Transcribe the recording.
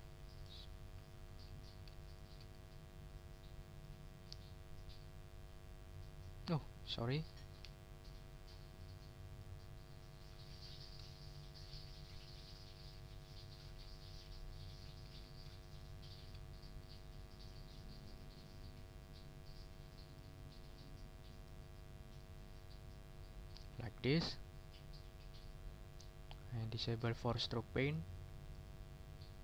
Oh, sorry. Like this, and disable 4-stroke paint.